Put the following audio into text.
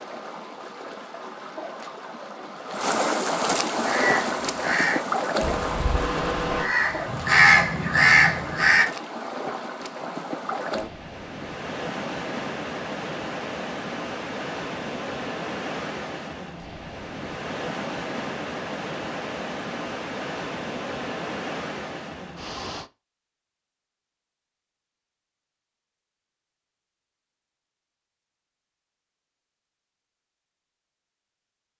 (no speech)